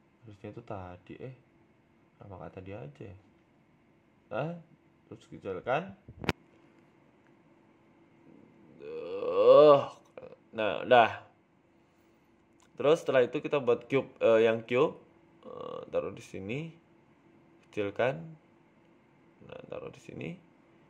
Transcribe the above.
Harusnya itu tadi apa kata dia aja ya? Terus kecilkan. Nah, udah. Terus setelah itu kita buat cube yang cube, taruh di sini, kecilkan. Nah, taruh di sini.